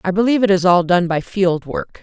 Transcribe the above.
I believe it is all done by field work.